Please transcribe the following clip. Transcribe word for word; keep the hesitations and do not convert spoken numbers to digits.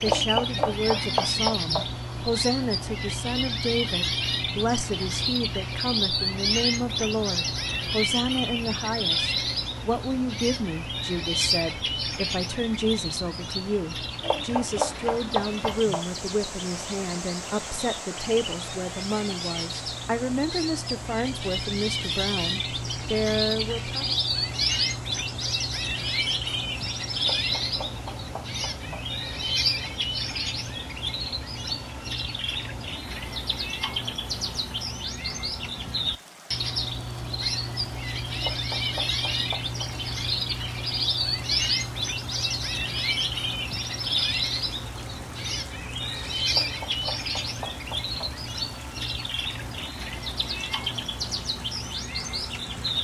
They shouted the words of the psalm, Hosanna to the Son of David. Blessed is he that cometh in the name of the Lord. Hosanna in the highest. What will you give me, Judas said, if I turn Jesus over to you? Jesus strode down the room with the whip in his hand and upset the tables where the money was. I remember Mister Farnsworth and Mister Brown. There were probably...